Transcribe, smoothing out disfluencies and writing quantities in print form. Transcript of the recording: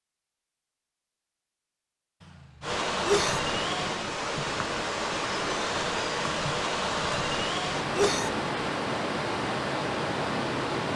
(no speech)